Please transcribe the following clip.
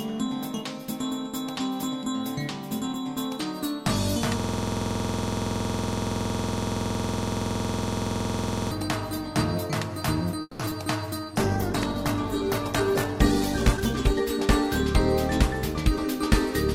(no speech)